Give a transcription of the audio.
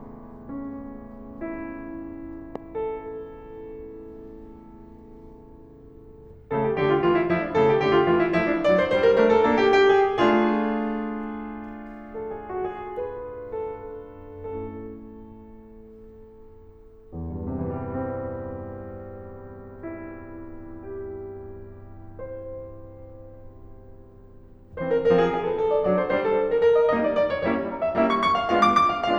(no speech)